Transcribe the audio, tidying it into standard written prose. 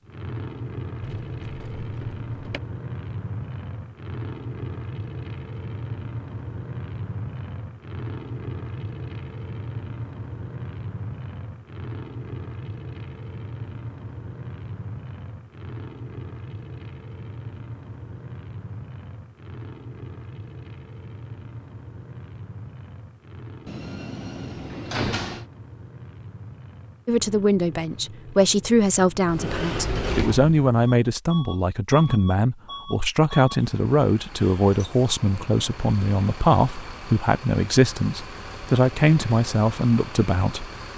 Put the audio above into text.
Over to the window bench, where she threw herself down to pant. It was only when I made a stumble like a drunken man, or struck out into the road to avoid a horseman close upon me on the path, who had no existence, that I came to myself and looked about.